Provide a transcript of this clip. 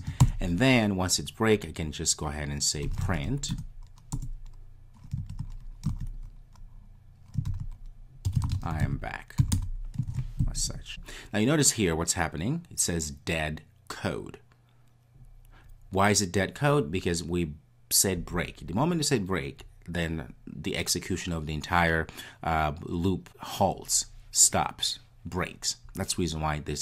And then once it's break, I can just go ahead and say print. I am back, as such. Now you notice here what's happening. It says dead code. Why is it dead code? Because we said break. The moment you say break, then the execution of the entire loop halts, stops, breaks. That's the reason why this